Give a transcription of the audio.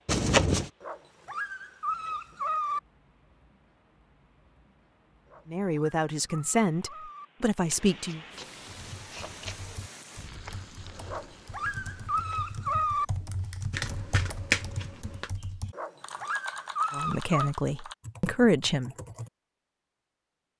Marry without his consent, but if I speak to you... mechanically, encourage him.